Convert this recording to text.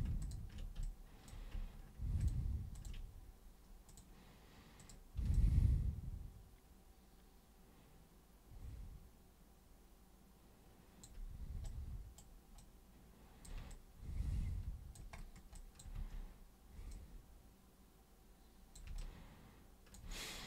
(no speech)